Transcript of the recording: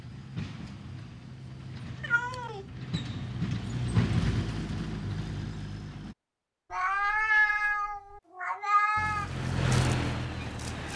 (no speech)